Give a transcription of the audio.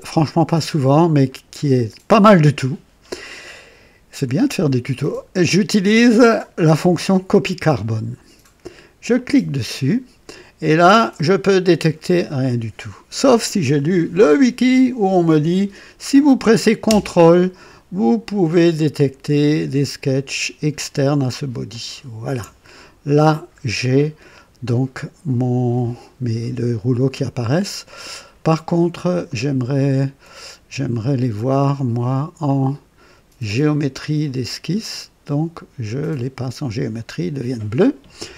franchement pas souvent, mais qui est pas mal de tout. C'est bien de faire des tutos. J'utilise la fonction copie carbone. Je clique dessus et là je peux détecter rien du tout. Sauf si j'ai lu le wiki où on me dit si vous pressez CTRL, vous pouvez détecter des sketchs externes à ce body. Voilà. Là j'ai donc mes deux rouleaux qui apparaissent. Par contre, j'aimerais les voir moi en géométrie d'esquisse, donc je les passe en géométrie, ils deviennent bleus.